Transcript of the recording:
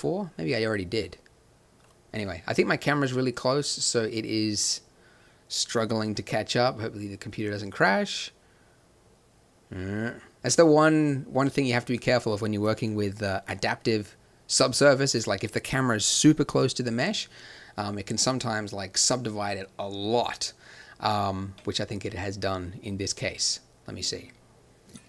4? Maybe I already did. Anyway, I think my camera's really close, so it is struggling to catch up. Hopefully the computer doesn't crash. That's the one thing you have to be careful of when you're working with adaptive subsurface, is like if the camera is super close to the mesh, it can sometimes like subdivide it a lot, which I think it has done in this case. Let me see.